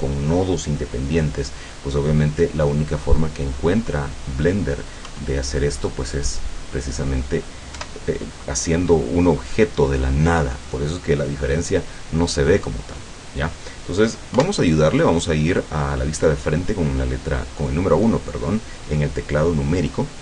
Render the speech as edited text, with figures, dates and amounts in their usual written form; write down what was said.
con nodos independientes, pues obviamente la única forma que encuentra Blender de hacer esto pues es precisamente haciendo un objeto de la nada. Por eso es que la diferencia no se ve como tal, ¿ya? Entonces vamos a ayudarle, vamos a ir a la vista de frente con el número 1, perdón, en el teclado numérico.